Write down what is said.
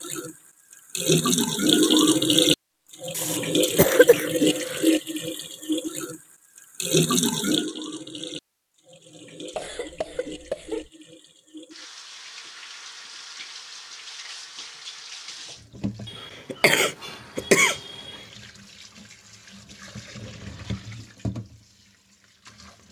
(no speech)